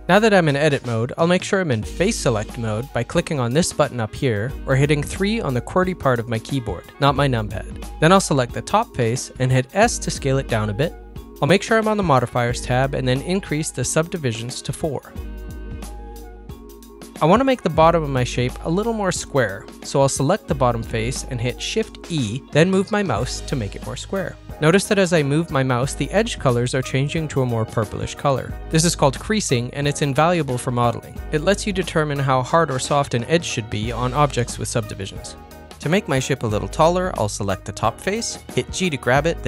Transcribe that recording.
Now that I'm in edit mode, I'll make sure I'm in face select mode by clicking on this button up here or hitting 3 on the QWERTY part of my keyboard, not my numpad. Then I'll select the top face and hit S to scale it down a bit. I'll make sure I'm on the modifiers tab and then increase the subdivisions to 4. I want to make the bottom of my shape a little more square, so I'll select the bottom face and hit Shift E, then move my mouse to make it more square. Notice that as I move my mouse, the edge colors are changing to a more purplish color. This is called creasing, and it's invaluable for modeling. It lets you determine how hard or soft an edge should be on objects with subdivisions. To make my shape a little taller, I'll select the top face, hit G to grab it,